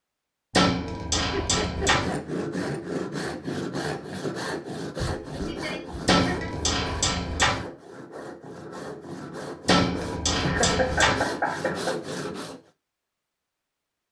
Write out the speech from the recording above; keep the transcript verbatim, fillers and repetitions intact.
(no speech)